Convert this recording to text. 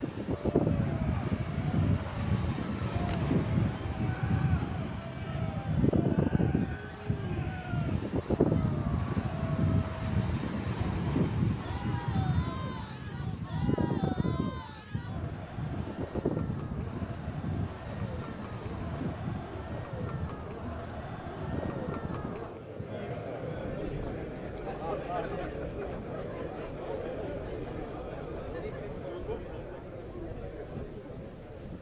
(no speech)